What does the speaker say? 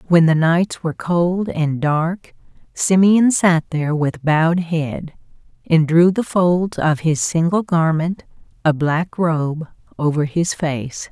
When the nights were cold and dark, Simeon sat there with bowed head, and drew the folds of his single garment, a black robe, over his face.